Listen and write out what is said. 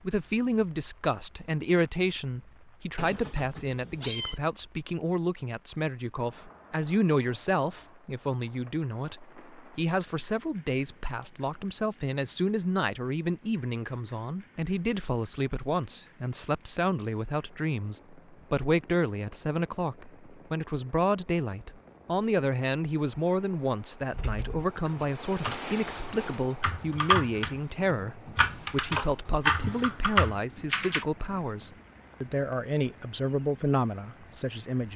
With a feeling of disgust and irritation, he tried to pass in at the gate without speaking or looking at Smerdyakoff. As you know yourself, if only you do know it, he has for several days past locked himself in as soon as night or even evening comes on, and he did fall asleep at once, and slept soundly without dreams, but waked early at 7 o'clock, when it was broad daylight. On the other hand, he was more than once that night overcome by a sort of inexplicable, humiliating terror, which he felt positively paralyzed his physical powers. If there are any observable phenomena, such as images,